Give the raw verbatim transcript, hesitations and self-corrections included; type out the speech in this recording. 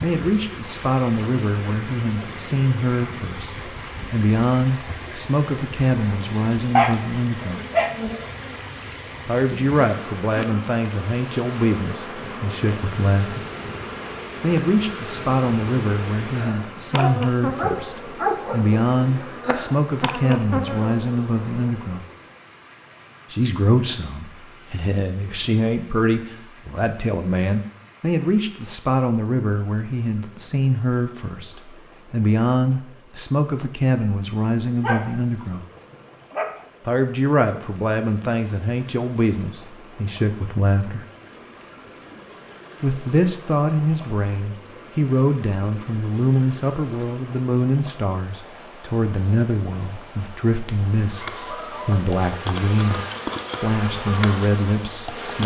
They had reached the spot on the river where he had seen her first, and beyond, the smoke of the cabin was rising above the undergrowth. "Serves you right for blabbing things that ain't your business," he shook with laughter. They had reached the spot on the river where he had seen her first, and beyond, the smoke of the cabin was rising above the undergrowth. "She's growed some, and if she ain't pretty, well, I'd tell a man." They had reached the spot on the river where he had seen her first, and beyond, the smoke of the cabin was rising above the undergrowth. "Served you right for blabbing things that ain't your business," he shook with laughter. With this thought in his brain, he rode down from the luminous upper world of the moon and stars toward the netherworld of drifting mists and black ravine, flashed when her red lips